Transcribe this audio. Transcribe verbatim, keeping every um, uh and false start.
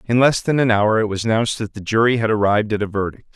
In less than an hour, it was announced that the jury had arrived at a verdict.